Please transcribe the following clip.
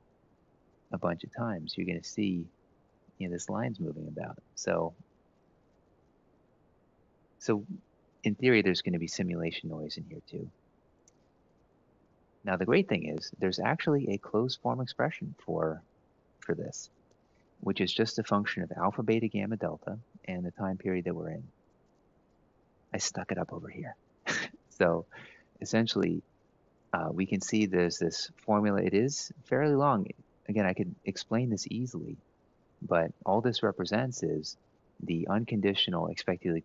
a bunch of times, you're going to see, this line's moving about. So in theory, there's going to be simulation noise in here too. Now, the great thing is there's actually a closed form expression for this, which is just a function of alpha, beta, gamma, delta, and the time period that we're in. I stuck it up over here. So essentially, we can see there's this formula. It is fairly long. Again, I could explain this easily, but all this represents is the unconditional expected